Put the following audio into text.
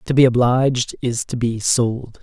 To be obliged is to be sold.